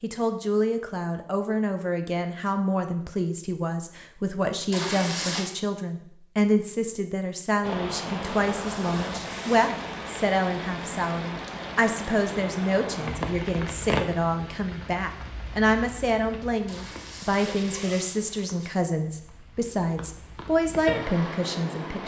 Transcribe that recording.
He told Julia Cloud over and over again how more than pleased he was with what she had done for his children, and insisted that her salary should be twice as large. "Well," said Ellen, half sourly, "I suppose there's no chance of your getting sick of it all and coming back, and I must say I don't blame you. Buy things for their sisters and cousins. Besides, boys like pincushions and pictures.